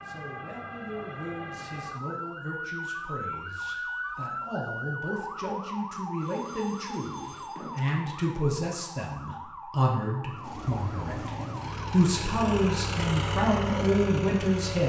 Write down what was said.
So well words his noble virtues praise, that all both judge you to relate them true, and to possess them, honour'd Margaret, whose towers can crown old winter's head.